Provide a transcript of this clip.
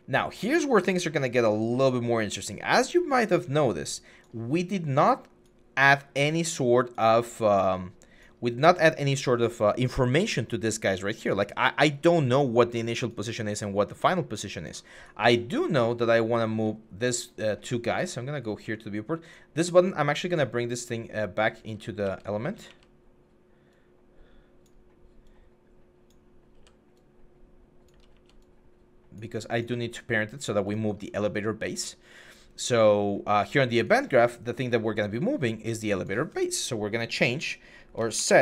Now, here's where things are going to get a little bit more interesting. As you might have noticed, we did not add any sort of information to this guys right here. Like, I don't know what the initial position is and what the final position is. I do know that I want to move this 2 guys. So I'm going to go here to the viewport. This button, I'm actually going to bring this thing back into the element. Because I do need to parent it so that we move the elevator base. So here on the event graph, the thing that we're going to be moving is the elevator base. So we're going to change or set